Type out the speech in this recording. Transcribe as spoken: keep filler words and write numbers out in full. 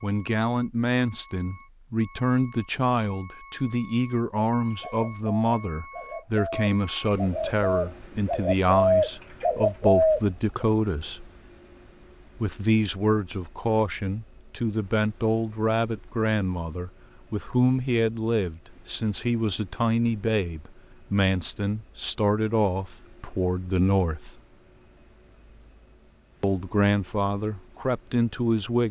When gallant Manston returned the child to the eager arms of the mother, there came a sudden terror into the eyes of both the Dakotas. With these words of caution to the bent old rabbit grandmother, with whom he had lived since he was a tiny babe, Manston started off toward the north. Old grandfather crept into his wigwam